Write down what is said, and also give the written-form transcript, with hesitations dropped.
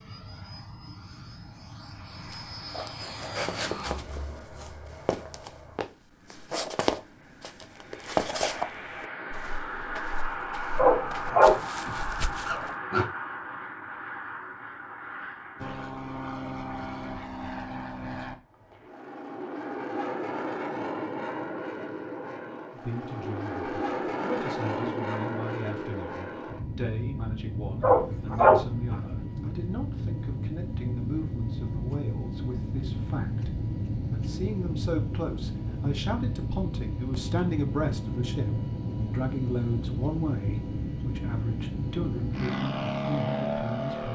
Beat and Journey. Water sledges were running by the afternoon, Day managing one and Nelson the other. I did not think of connecting the movements of the whales with this fact, but seeing them so close, I shouted to Ponting, who was standing abreast of the ship, dragging loads one way, which averaged 250 to 300 pounds per